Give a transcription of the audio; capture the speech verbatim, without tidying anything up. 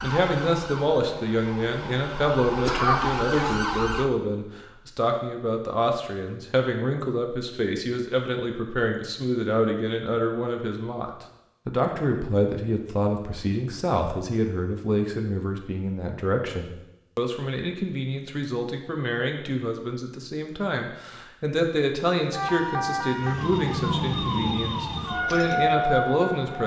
And having thus demolished the young man, Anna Pavlovna turned to another group where Bilibin was talking about the Austrians. Having wrinkled up his face, he was evidently preparing to smooth it out again and utter one of his mot. The doctor replied that he had thought of proceeding south, as he had heard of lakes and rivers being in that direction. It was from an inconvenience resulting from marrying two husbands at the same time, and that the Italian's cure consisted in removing such inconvenience. But in Anna Pavlovna's